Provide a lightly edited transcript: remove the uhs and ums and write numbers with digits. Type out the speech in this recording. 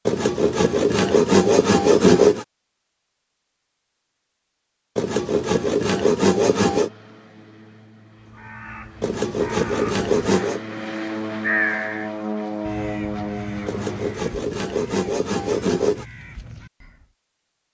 (no speech)